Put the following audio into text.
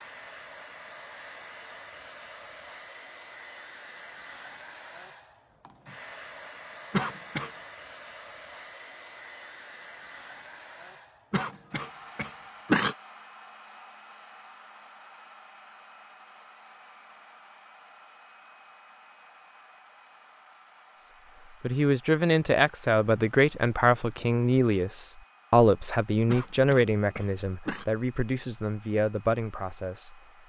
But he was driven into exile by the great and powerful King Neleus. Polyps have the unique generating mechanism that reproduces them via the budding process.